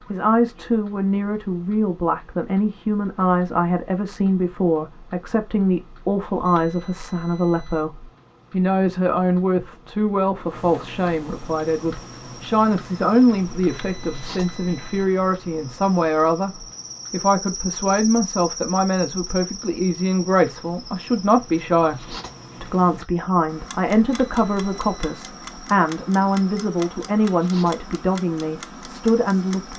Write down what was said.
His eyes, too, were nearer to real black than any human eyes I had ever seen before, excepting the awful eyes of Hassan of Aleppo. "He knows her own worth too well for false shame," replied Edward. "Shyness is only the effect of a sense of inferiority in some way or other. If I could persuade myself that my manners were perfectly easy and graceful, I should not be shy." To glance behind, I entered the cover of the coppice, and, now invisible to anyone who might be dogging me, stood and looked